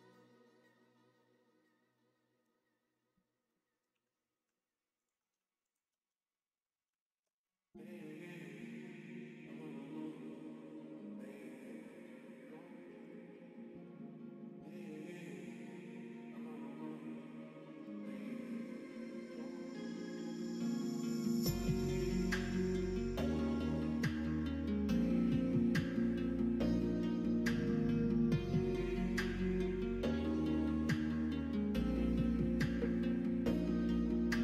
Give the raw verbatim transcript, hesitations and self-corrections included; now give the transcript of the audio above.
(no speech)